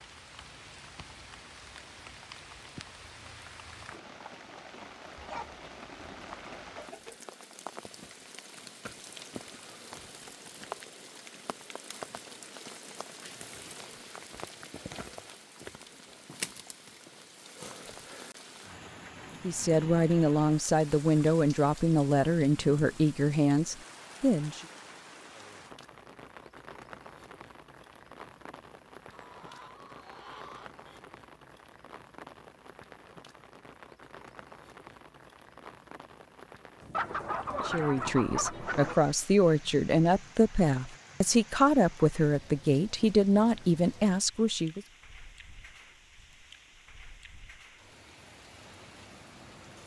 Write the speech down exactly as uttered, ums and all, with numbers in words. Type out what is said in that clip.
He said, riding alongside the window and dropping the letter into her eager hands. Then she... cherry trees, across the orchard and up the path. As he caught up with her at the gate, he did not even ask where she was.